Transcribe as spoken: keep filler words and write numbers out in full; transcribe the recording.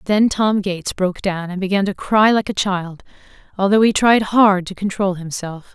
Then Tom Gates broke down and began to cry like a child, although he tried hard to control himself.